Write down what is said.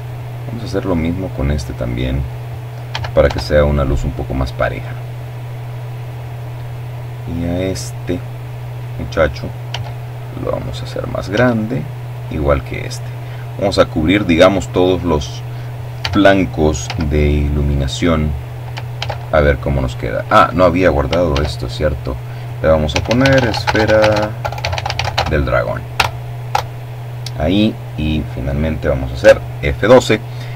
Vamos a hacer lo mismo con este también, para que sea una luz un poco más pareja. Y a este muchacho lo vamos a hacer más grande, igual que este. Vamos a cubrir, digamos, todos los flancos de iluminación, a ver cómo nos queda. No había guardado esto, ¿cierto? Le vamos a poner esfera del dragón ahí, y finalmente vamos a hacer F12